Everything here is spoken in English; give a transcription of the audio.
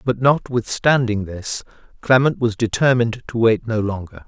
But notwithstanding this, Clement was determined to wait no longer.